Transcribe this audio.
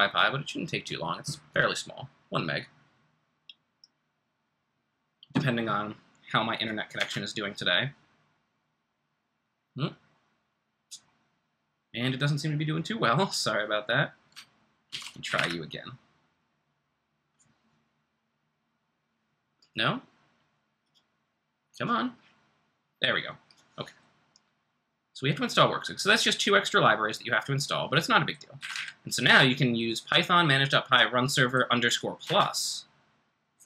Pi, but it shouldn't take too long. It's fairly small, 1 meg. Depending on how my internet connection is doing today. And it doesn't seem to be doing too well. Sorry about that. Let me try you again. No? Come on. There we go. Okay. So we have to install Workspace. So that's just 2 extra libraries that you have to install, but it's not a big deal. And so now you can use Python manage.py run server _+